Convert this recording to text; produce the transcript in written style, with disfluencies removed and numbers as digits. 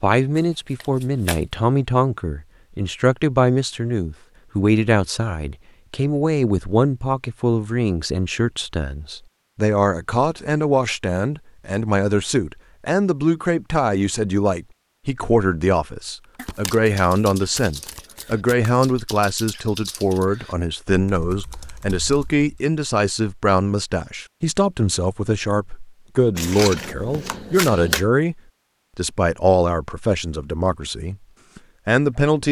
5 minutes before midnight, Tommy Tonker, instructed by Mr. Newth, who waited outside, came away with 1 pocketful of rings and shirt studs. "They are a cot and a washstand, and my other suit, and the blue crepe tie you said you liked." He quartered the office. A greyhound on the scent. A greyhound with glasses tilted forward on his thin nose, and a silky, indecisive brown mustache. He stopped himself with a sharp, "Good Lord, Carroll, you're not a jury," despite all our professions of democracy. "And the penalty